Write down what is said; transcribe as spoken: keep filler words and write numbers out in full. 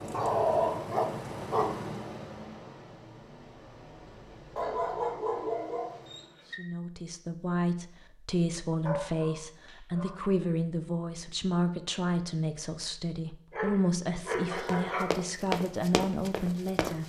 She noticed the white, tear-swollen face and the quiver in the voice which Margaret tried to make so steady, almost as if they had discovered an unopened letter